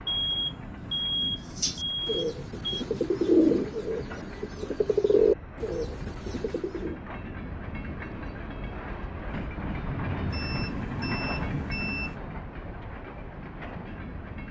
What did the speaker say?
(no speech)